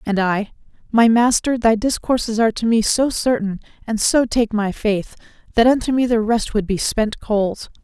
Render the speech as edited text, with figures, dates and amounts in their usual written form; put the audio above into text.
And I, My master, thy discourses are to me so certain, and so take my faith, that unto me the rest would be spent coals.